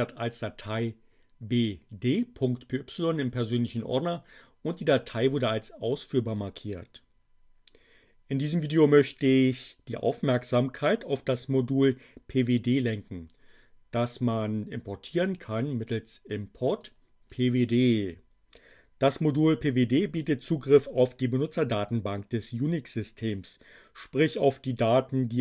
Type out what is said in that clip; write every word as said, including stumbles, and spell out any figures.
als Datei b d punkt p y im persönlichen Ordner und die Datei wurde als ausführbar markiert. In diesem Video möchte ich die Aufmerksamkeit auf das Modul P W D lenken, das man importieren kann mittels Import P W D. Das Modul P W D bietet Zugriff auf die Benutzerdatenbank des Unix-Systems, sprich auf die Daten, die